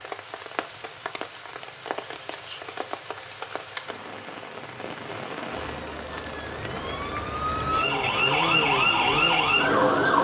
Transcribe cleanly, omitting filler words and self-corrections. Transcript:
(no speech)